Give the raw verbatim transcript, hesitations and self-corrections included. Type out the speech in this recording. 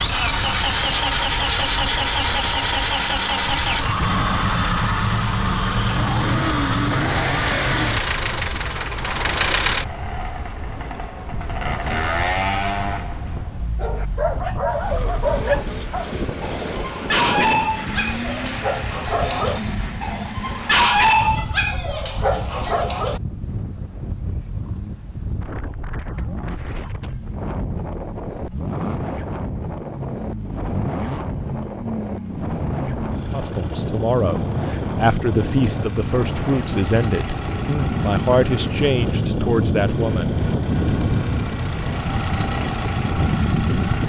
Customs tomorrow, after the feast of the first fruits is ended. My heart is changed towards that woman.